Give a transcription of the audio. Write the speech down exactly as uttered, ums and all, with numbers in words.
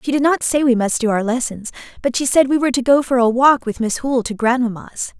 She did not say we must do our lessons, but she said we were to go for a walk with Miss Hoole to Grandmamma's.